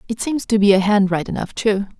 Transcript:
It seems to be a handwrite enough too.